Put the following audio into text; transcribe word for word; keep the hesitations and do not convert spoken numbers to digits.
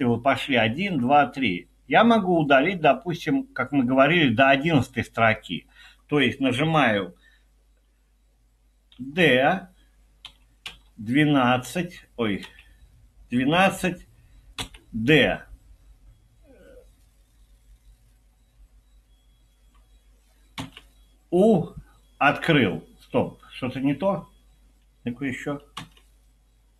вы пошли один, два, три. Я могу удалить, допустим, как мы говорили, до одиннадцатой строки. То есть нажимаю D, двенадцать, ой, двенадцать, D. У открыл. Стоп, что-то не то. Ну-ка еще.